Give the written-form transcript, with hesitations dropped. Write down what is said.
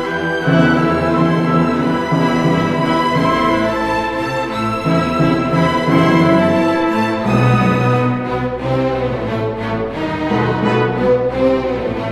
(no speech)